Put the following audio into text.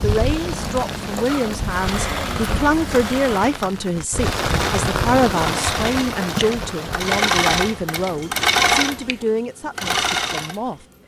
The reins dropped from William's hands. He clung for dear life onto his seat as the caravan, swaying and jolting along the uneven road, seemed to be doing its utmost to fling him off.